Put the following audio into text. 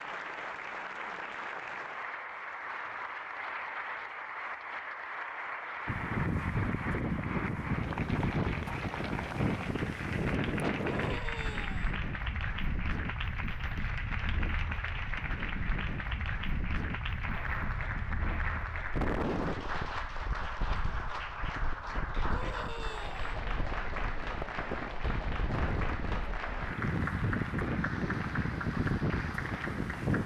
(no speech)